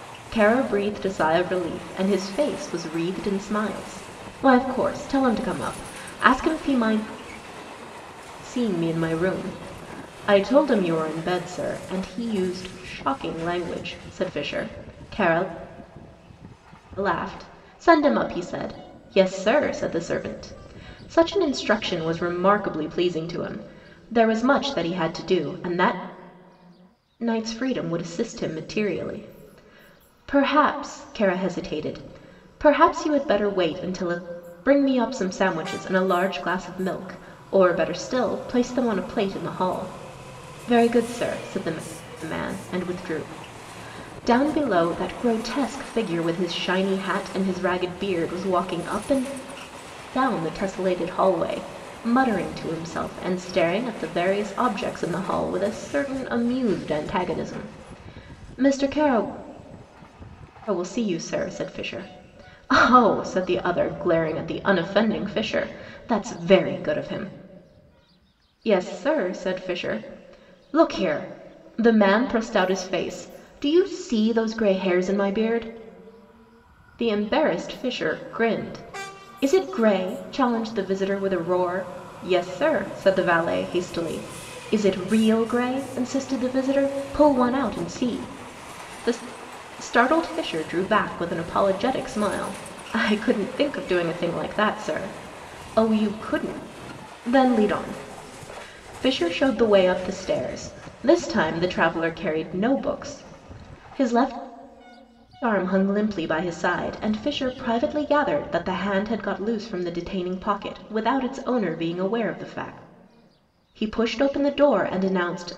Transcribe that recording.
Kara breathed a sigh of relief, and his face was wreathed in smiles. "Why, of course. Tell him to come up. Ask him if he minds seeing me in my room." "I told him you were in bed, sir, and he used shocking language," said Fisher. Kara laughed. "Send him up," he said. "Yes, sir," said the servant. Such an instruction was remarkably pleasing to him. There was much that he had to do, and that night's freedom would assist him materially. "Perhaps," Kara hesitated, "perhaps you had better wait until bring me up some sandwiches and a large glass of milk, or, better still, place them on a plate in the hall." "Very good, sir," said the man, and withdrew. Down below, that grotesque figure with his shiny hat and his ragged beard was walking up and down the tessellated hallway, muttering to himself and staring at the various objects in the hall with a certain amused antagonism. "Mr. Kara will see you, sir," said Fisher. "Oh," said the other, glaring at the unoffending Fisher. "That's very good of him." "Yes, sir," said Fisher. "Look here." The man thrust out his face. "Do you see those gray hairs in my beard?" The embarrassed Fisher grinned. "Is it gray?" challenged the visitor with a roar. "Yes, sir," said the valet hastily. "Is it real gray?" insisted the visitor. "Pull one out and see." The startled Fisher drew back with an apologetic smile. "I couldn't think of doing a thing like that, sir." "Oh, you couldn't? Then lead on." Fisher showed the way up the stairs. This time the traveler carried no books. His left arm hung limply by his side, and Fisher privately gathered that the hand had got loose from the detaining pocket, without its owner being aware of the fact. He pushed open the door and announced,